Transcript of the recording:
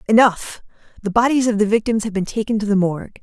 Enough! The bodies of the victims have been taken to the morgue.